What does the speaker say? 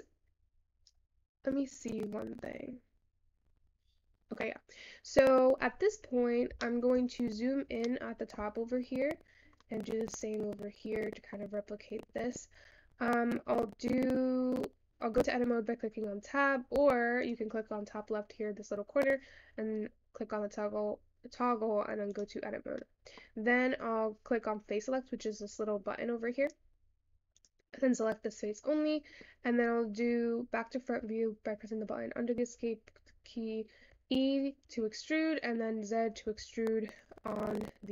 let me see one thing. Okay, yeah. So at this point, I'm going to zoom in at the top over here and do the same over here to kind of replicate this. I'll go to edit mode by clicking on tab, or you can click on top left here, this little corner, and click on the toggle and then go to edit mode. Then I'll click on face select, which is this little button over here, and then select this face only, and then I'll do back to front view by pressing the button under the escape key, E to extrude, and then Z to extrude on